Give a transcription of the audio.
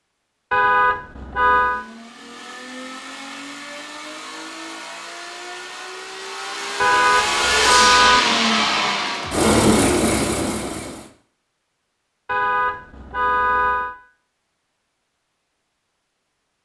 (no speech)